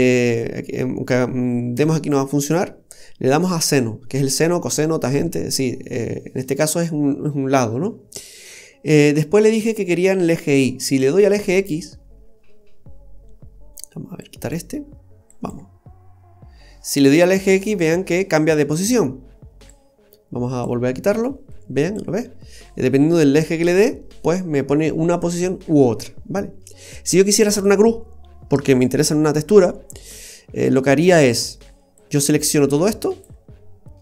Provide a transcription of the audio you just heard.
demos aquí no va a funcionar. Le damos a seno, que es el seno, coseno, tangente. Sí, en este caso es un lado, ¿no? Después le dije que querían el eje Y. Si le doy al eje X, vamos a ver, quitar este. Vamos. Si le doy al eje X, vean que cambia de posición. Vamos a volver a quitarlo. Vean, ¿lo ves? Dependiendo del eje que le dé, pues me pone una posición u otra, ¿vale? Si yo quisiera hacer una cruz, porque me interesa en una textura, lo que haría es, yo selecciono todo esto,